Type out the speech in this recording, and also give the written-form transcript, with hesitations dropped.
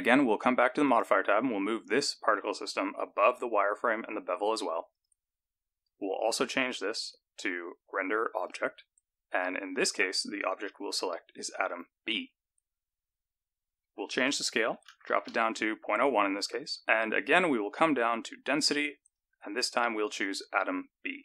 Again, we'll come back to the Modifier tab and we'll move this particle system above the wireframe and the bevel as well. We'll also change this to Render Object, and in this case, the object we'll select is atom B. We'll change the scale, drop it down to 0.01 in this case, and again we will come down to Density, and this time we'll choose atom B.